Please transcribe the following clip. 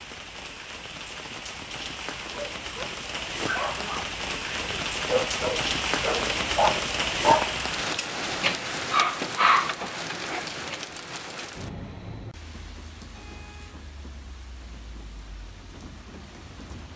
(no speech)